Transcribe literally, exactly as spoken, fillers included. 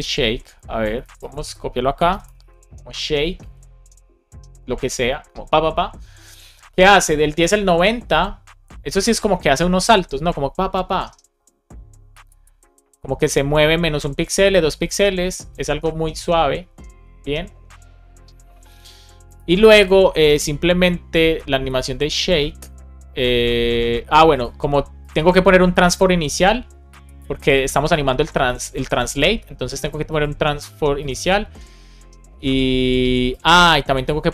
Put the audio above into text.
shake. A ver, vamos a copiarlo acá. Como shake. Lo que sea. Como pa, pa, pa. ¿Qué hace? Del diez al noventa. Eso sí es como que hace unos saltos, ¿no? Como pa, pa, pa. Como que se mueve menos un píxel, dos píxeles. Es algo muy suave. Bien. Y luego eh, simplemente la animación de shake. Eh, ah, bueno, como tengo que poner un transform inicial. Porque estamos animando el, trans, el translate. Entonces tengo que poner un transform inicial. Y... Ah, y también tengo que